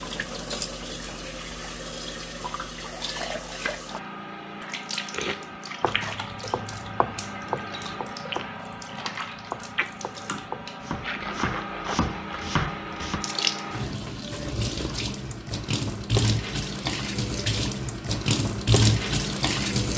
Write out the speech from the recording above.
(no speech)